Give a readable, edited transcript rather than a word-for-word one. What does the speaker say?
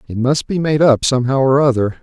It must be made up somehow or other.